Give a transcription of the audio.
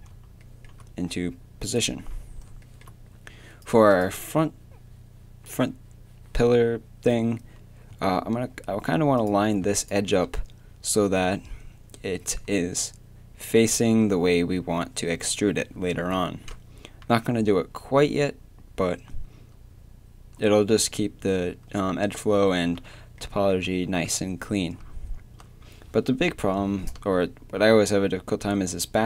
into position. For our front pillar thing, I kind of want to line this edge up so that it is facing the way we want to extrude it later on. Not going to do it quite yet, but it'll just keep the edge flow and topology nice and clean. But the big problem, or what I always have a difficult time, is this back